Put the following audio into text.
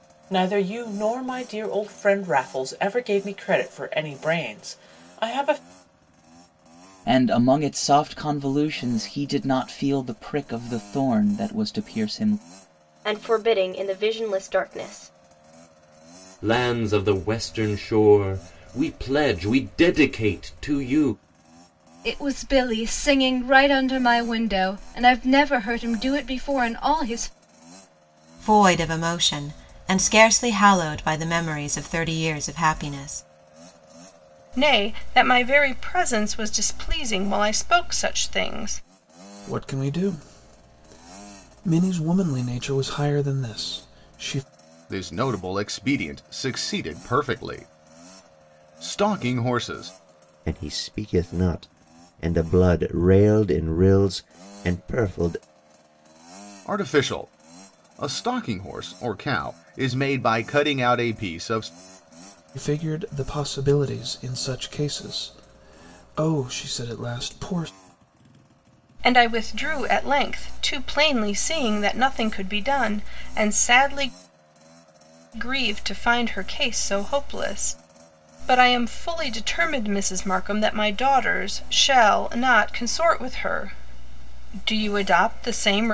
Neither you nor my dear old friend Raffles ever gave me credit for any brains. I have a... And among its soft convolutions he did not feel the prick of the thorn that was to pierce him. And forbidding in the visionless darkness. Lands of the western shore, we pledge, we dedicate to you. It was Billy singing right under my window, and I've never heard him do it before in all his... Void of emotion, and scarcely hallowed by the memories of 30 years of happiness. Nay, that my very presence was displeasing while I spoke such things. What can we do? Minnie's womanly nature was higher than this. This notable expedient succeeded perfectly. Stalking horses. And he speaketh not, and the blood railed in rills and purfled. Artificial. A stalking horse, or cow, is made by cutting out a piece of... He figured the possibilities in such cases. Oh, she said at last, poor... And I withdrew at length, too plainly seeing that nothing could be done, and sadly grieved to find her case so hopeless. But I am fully determined, Mrs. Markham, that my daughters shall not consort with her. Do you adopt the same